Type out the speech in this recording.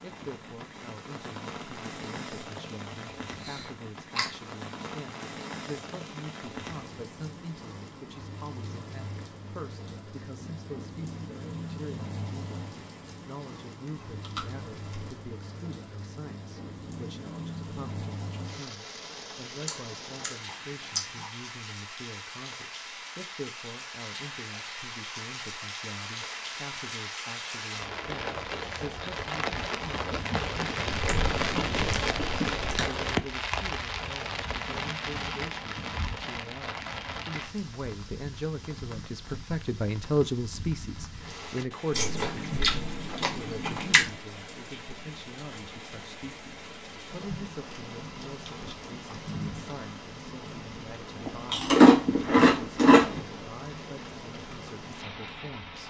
It could work out internet licensed Christianity captivates actually at the end. This does need to be caused by some intellect which is always in effort. First, because since those species are immaterial and nebulous, knowledge of real things forever would be excluded by science, which knowledge is common to natural science, and likewise all demonstration through using the material causes. If therefore our intellect can be shown that potentiality captivates actually at its end, this does need to be caused by some intellect which is always in effort. Therefore it is true in its knowledge that there is no negation of its materiality. In the same way, the angelic intellect is perfected by intelligible species, in accordance with its nature, whereas the human intellect is in potentiality to such species. But it is of no sufficient reason to assign the soul being wedded to the body, which is, however, derived by the soul from certain separate forms.